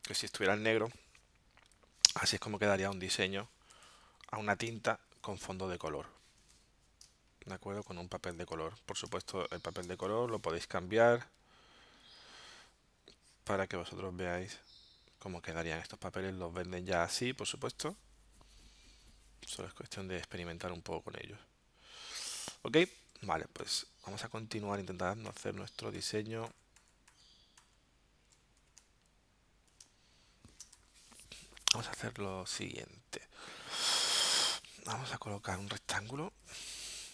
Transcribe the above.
que si estuviera en negro, así es como quedaría un diseño a una tinta con fondo de color. ¿De acuerdo? Con un papel de color. Por supuesto, el papel de color lo podéis cambiar para que vosotros veáis cómo quedarían estos papeles. Los venden ya así, por supuesto. Solo es cuestión de experimentar un poco con ellos. Ok, vale, pues vamos a continuar intentando hacer nuestro diseño. Vamos a hacer lo siguiente. Vamos a colocar un rectángulo.